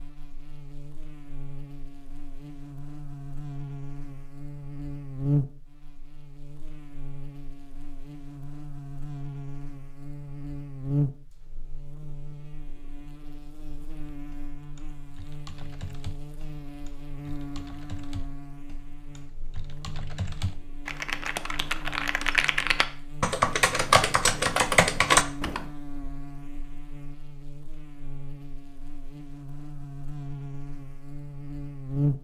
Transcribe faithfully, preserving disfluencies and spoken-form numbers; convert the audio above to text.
Mm-hmm.